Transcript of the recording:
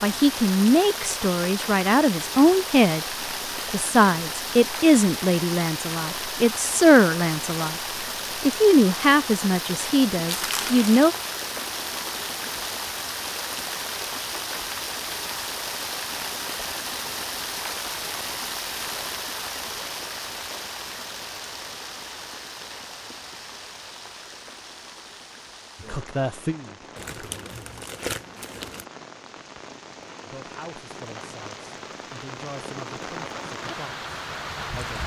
why he can make stories right out of his own head. Besides, it isn't Lady Lancelot, it's Sir Lancelot. If you knew half as much as he does, you'd know... Cook their food. Build houses for themselves and enjoy some of the comforts of the gods.